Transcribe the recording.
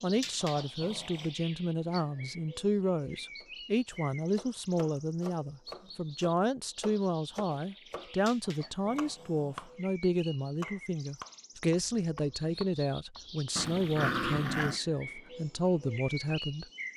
On each side of her stood the gentlemen at arms in 2 rows, each one a little smaller than the other, from giants 2 miles high down to the tiniest dwarf no bigger than my little finger. Scarcely had they taken it out when Snow White came to herself and told them what had happened.